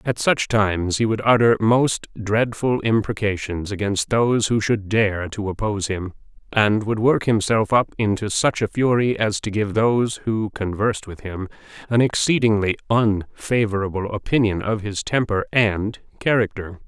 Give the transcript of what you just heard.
At such times he would utter most dreadful imprecations against those who should dare to oppose him, and would work himself up into such a fury as to give those who conversed with him an exceedingly unfavorable opinion of his temper and character.